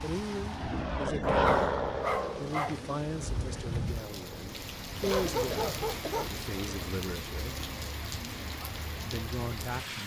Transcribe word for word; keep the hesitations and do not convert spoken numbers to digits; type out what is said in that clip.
Prima vegetariano, giving defiance of Mister Legalia. Here's the phase of literature. Been drawn back